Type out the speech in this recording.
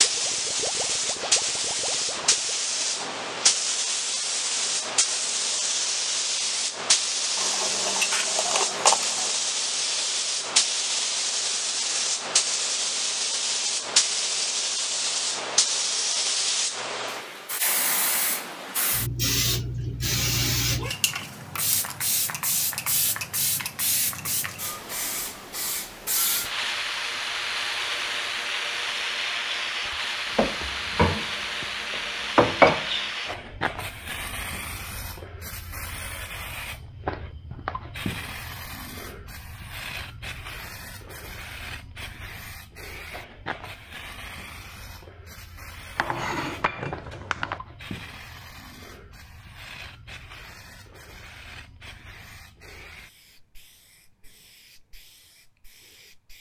(no speech)